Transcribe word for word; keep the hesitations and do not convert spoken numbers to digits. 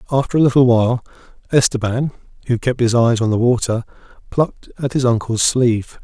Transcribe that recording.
After a little while, Esteban, who kept his eyes on the water, plucked at his uncle's sleeve.